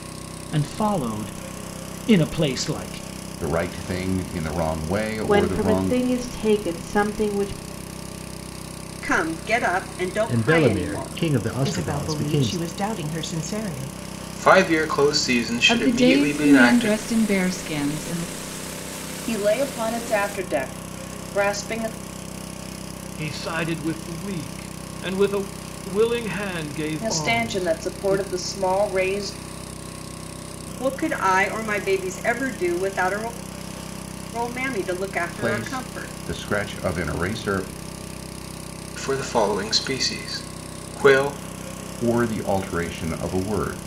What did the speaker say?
and followed in a place like the right thing in the wrong way, or when the wrong... When from a thing is taken something which... Come, get up, and don't cry anymore. King of the Ostrogoths, became... she was doubting her sincerity. 5-year closed season should immediately be enacted. Dressed in bearskins and... He lay upon its afterdeck, grasping a... He sided with the weak, and with a willing hand gave a stanchion that supported the small raised... What could I or my babies ever do without a old mammy to look after our comfort? The scratch of an eraser for the following species: quill, or the alteration of a word.